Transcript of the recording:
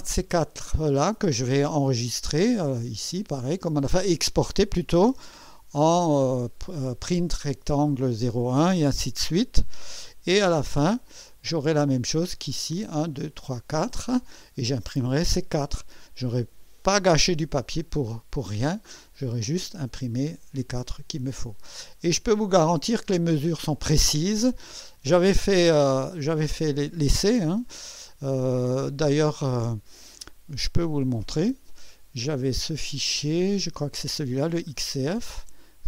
ces 4 là que je vais enregistrer ici, pareil, comme on a fait, exporter plutôt en print rectangle 01 et ainsi de suite. Et à la fin, j'aurai la même chose qu'ici, 1, 2, 3, 4, et j'imprimerai ces 4. J'aurai pas gâché du papier pour rien, j'aurai juste imprimé les 4 qu'il me faut. Et je peux vous garantir que les mesures sont précises. J'avais fait l'essai, hein. D'ailleurs, je peux vous le montrer. J'avais ce fichier, je crois que c'est celui-là, le XCF.